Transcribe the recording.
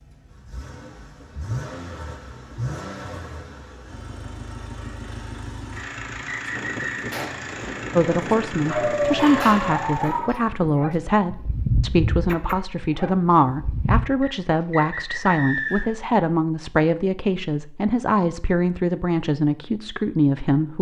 So that a horseman, to shun contact with it, would have to lower his head. Speech was an apostrophe to the mar, after which Zeb waxed silent, with his head among the spray of the acacias, and his eyes peering through the branches in acute scrutiny of him who